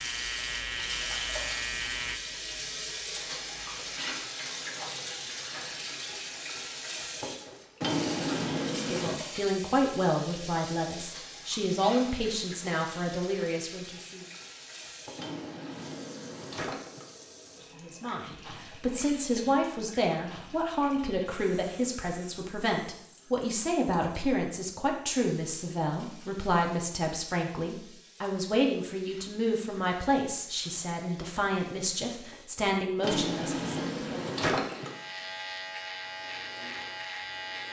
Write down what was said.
Table, feeling quite well, replied Levis. She is all impatience now for a delirious winter season. His mind. But since his wife was there, what harm could accrue that his presence would prevent? "What you say about appearance is quite true, Miss Savell," replied Miss Tebbs frankly. "I was waiting for you to move from my place," she said in defiant mischief, standing motionless beside the door.